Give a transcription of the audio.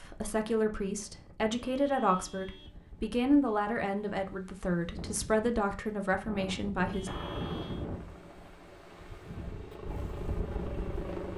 a secular priest, educated at Oxford, began in the latter end of Edward III to spread the doctrine of Reformation by his